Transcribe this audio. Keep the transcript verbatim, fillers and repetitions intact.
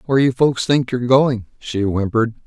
Where you folks think you're going?" she whimpered.